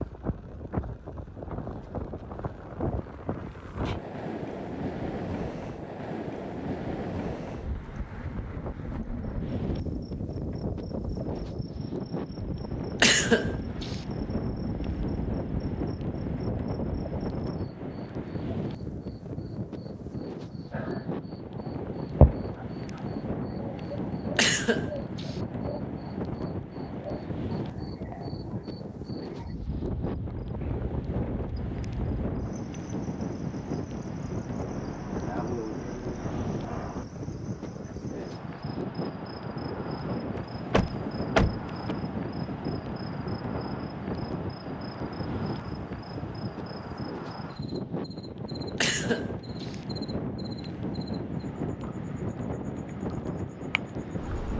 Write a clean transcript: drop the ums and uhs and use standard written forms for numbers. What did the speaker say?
(no speech)